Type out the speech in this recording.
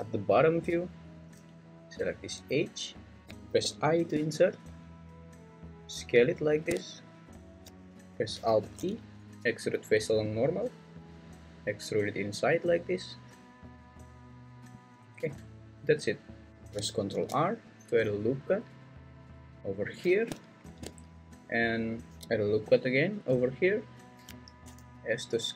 At the bottom view, select this H, press I to insert, scale it like this, press Alt E, extrude face along normal, extrude it inside like this. Okay, that's it. Press Ctrl R to add a loop cut over here, and add a loop cut again over here, as to